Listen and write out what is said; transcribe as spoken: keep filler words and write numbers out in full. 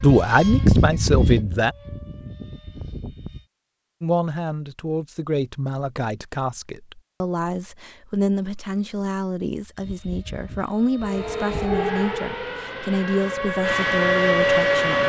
Do I mix myself in that? One hand towards the great malachite casket. Lies within the potentialities of his nature, for only by expressing his nature can ideals possess authority or attraction.